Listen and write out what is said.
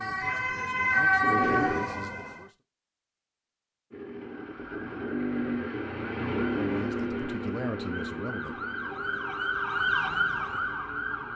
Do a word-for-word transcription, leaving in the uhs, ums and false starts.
That particularity is irrelevant.